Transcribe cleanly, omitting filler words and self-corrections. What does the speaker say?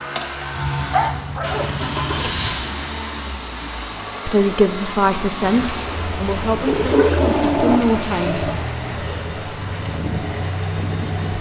After he gives the 5% and we'll help him finish the contract in no time.